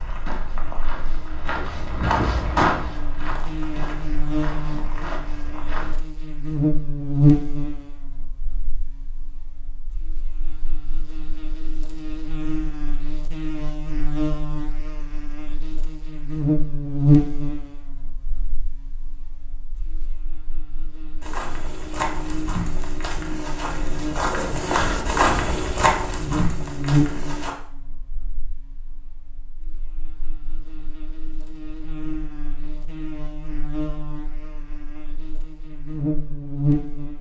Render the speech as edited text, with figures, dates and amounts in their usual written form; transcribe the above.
(no speech)